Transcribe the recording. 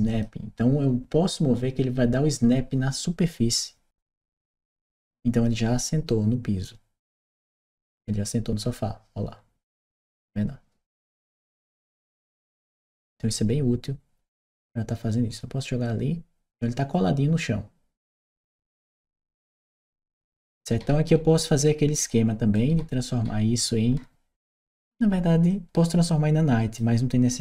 snap. Então eu posso mover que ele vai dar o snap na superfície. Então ele já assentou no piso. Ele já sentou no sofá. Olha lá. Tá vendo? Então isso é bem útil para estar fazendo isso. Eu posso jogar ali. Então ele está coladinho no chão. Certo? Então aqui eu posso fazer aquele esquema também de transformar isso em... Na verdade, posso transformar em nanite, mas não tem necessidade.